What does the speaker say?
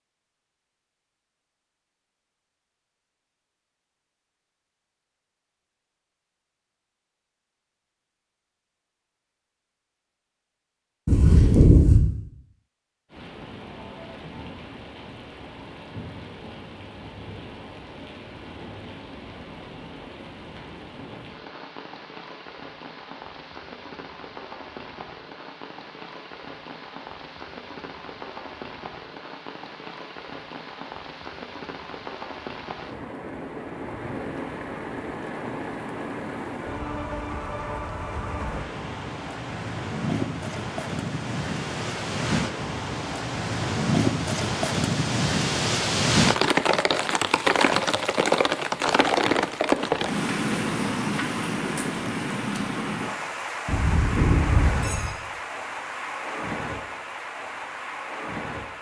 (no speech)